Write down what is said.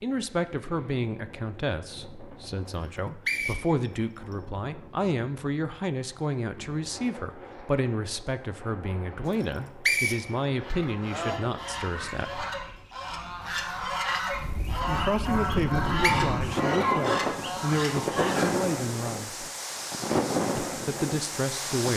"In respect of her being a countess," said Sancho, before the Duke could reply, "I am, for your highness, going out to receive her, but in respect of her being a duenna, it is my opinion you should not stir a step." And crossing the pavement to reply, she looked out, and there was a slight delay in her eyes. That the distressed duenna